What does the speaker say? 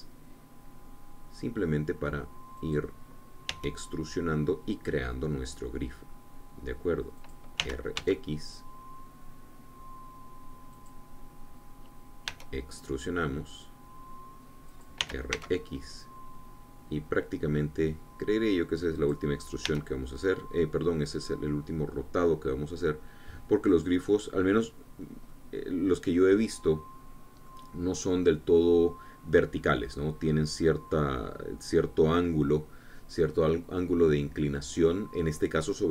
simplemente para ir extrusionando y creando nuestro grifo. De acuerdo, RX, extrusionamos, RX, y prácticamente creeré yo que esa es la última extrusión que vamos a hacer, ese es el último rotado que vamos a hacer, porque los grifos, al menos los que yo he visto, no son del todo verticales, ¿no? Tienen cierto ángulo de inclinación, en este caso sobre